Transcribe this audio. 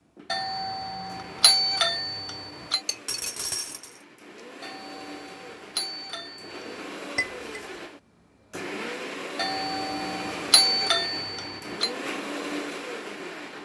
(no speech)